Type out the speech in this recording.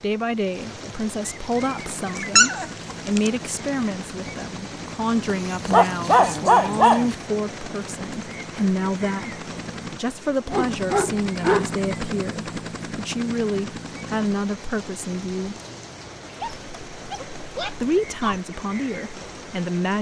Day by day, the princess pulled out some of them and made experiments with them, conjuring up now this longed-for person, and now that, just for the pleasure of seeing them as they appeared. But she really had another purpose in view. 3 times upon the earth, and the magic